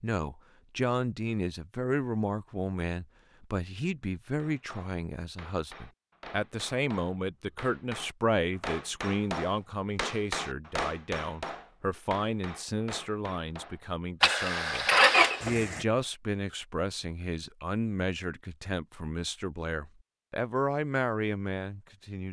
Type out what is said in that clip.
No, John Dean is a very remarkable man, but he'd be very trying as a husband. At the same moment, the curtain of spray that screened the oncoming chaser died down, her fine and sinister lines becoming discernible. He had just been expressing his unmeasured contempt for Mr. Blair. "If ever I marry a man," continued